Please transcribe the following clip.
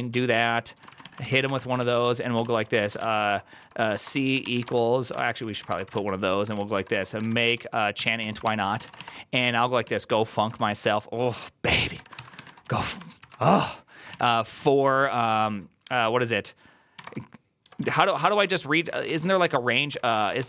do that. Hit them with one of those, and we'll go like this. C equals, actually we should probably put one of those, and we'll go like this. Make chant int, why not? And I'll go like this. Go funk myself. Oh, baby. Go. Oh. For, what is it? How do I just read? Isn't there like a range?